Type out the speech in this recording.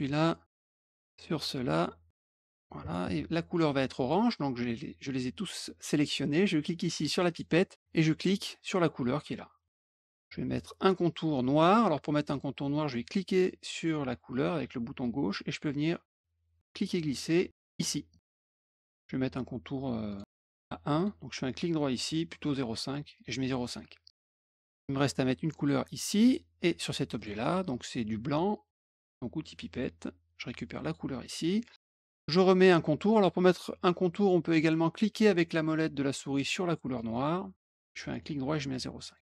celui-là, sur ceux-là, voilà, et la couleur va être orange, donc je les ai tous sélectionnés. Je clique ici sur la pipette et je clique sur la couleur qui est là. Je vais mettre un contour noir. Alors pour mettre un contour noir, je vais cliquer sur la couleur avec le bouton gauche et je peux venir cliquer, glisser ici. Je vais mettre un contour à 1, donc je fais un clic droit ici, plutôt 0,5, et je mets 0,5. Il me reste à mettre une couleur ici, et sur cet objet-là, donc c'est du blanc, donc outil pipette, je récupère la couleur ici. Je remets un contour. Alors pour mettre un contour, on peut également cliquer avec la molette de la souris sur la couleur noire. Je fais un clic droit et je mets à 0,5.